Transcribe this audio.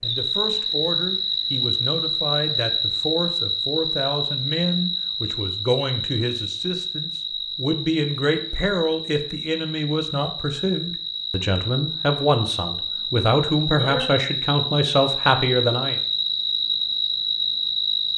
In the first order, he was notified that the force of 4,000 men, which was going to his assistance, would be in great peril if the enemy was not pursued. The gentlemen have one son, without whom perhaps I should count myself happier than I am.